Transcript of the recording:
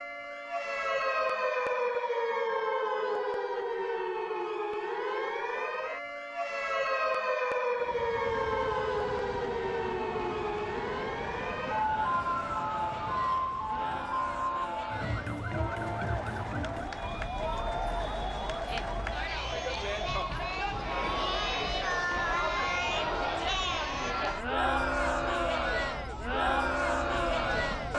(no speech)